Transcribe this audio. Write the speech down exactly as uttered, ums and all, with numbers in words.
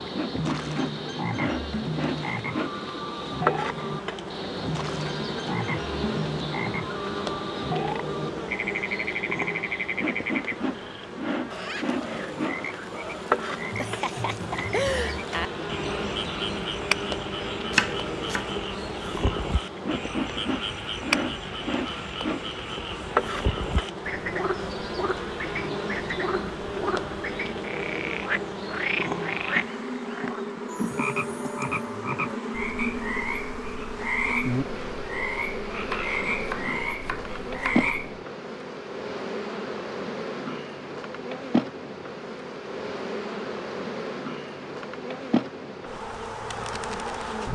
(no speech)